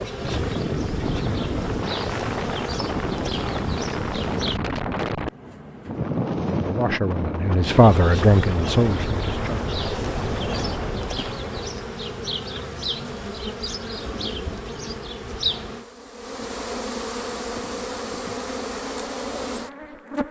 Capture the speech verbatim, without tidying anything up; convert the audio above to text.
A washerwoman and his father, a drunken soldier.